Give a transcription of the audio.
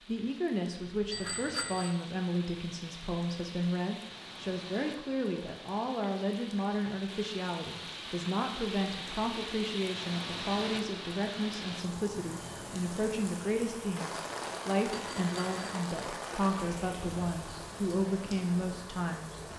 The eagerness with which the first volume of Emily Dickinson's poems has been read shows very clearly that all our alleged modern artificiality does not prevent a prompt appreciation of the qualities of directness and simplicity in approaching the greatest themes, life and love and death, conquered but the ones who overcame most times.